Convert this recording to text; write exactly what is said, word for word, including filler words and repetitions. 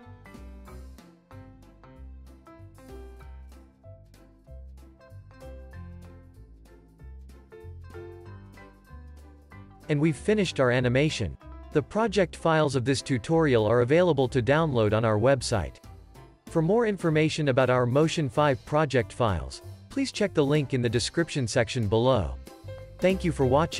And we've finished our animation. The project files of this tutorial are available to download on our website. For more information about our Motion five project files, please check the link in the description section below. Thank you for watching.